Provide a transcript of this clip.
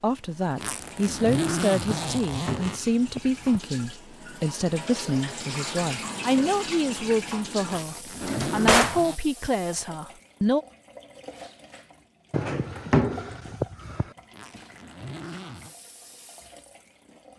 After that, he slowly stirred his tea and seemed to be thinking, instead of listening to his wife. I know he is working for her, and I hope he clears her. No.